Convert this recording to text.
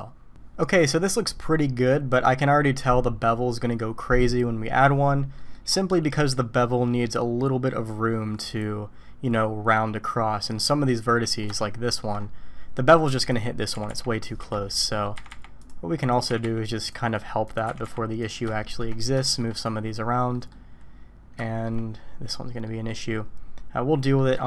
Okay, so this looks pretty good, but I can already tell the bevel is going to go crazy when we add one, simply because the bevel needs a little bit of room to, round across. And some of these vertices, like this one, the bevel is just going to hit this one. It's way too close. So what we can also do is just kind of help that before the issue actually exists, move some of these around, and this one's going to be an issue. We'll deal with it